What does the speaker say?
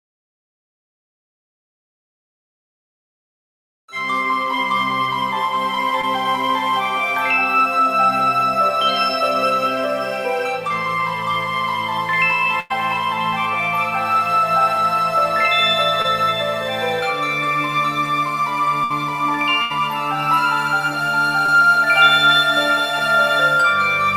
(no speech)